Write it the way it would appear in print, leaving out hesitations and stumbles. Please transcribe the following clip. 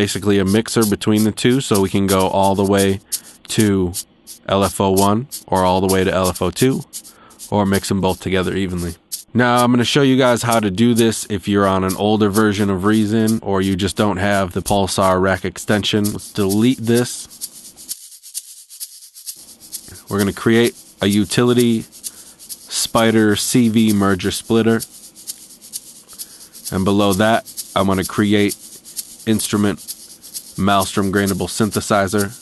basically a mixer between the two, so we can go all the way to LFO1 or all the way to LFO2, or mix them both together evenly. Now I'm going to show you guys how to do this if you're on an older version of Reason or you just don't have the Pulsar rack extension. Let's delete this. We're going to create a utility Spider CV merger splitter, and below that I'm going to create instrument Maelstrom grainable synthesizer.